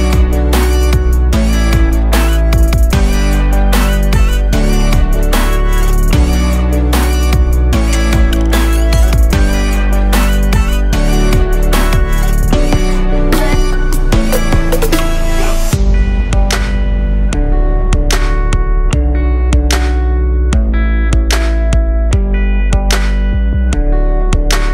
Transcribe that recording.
(no speech)